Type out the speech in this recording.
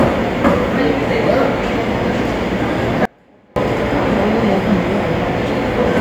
(no speech)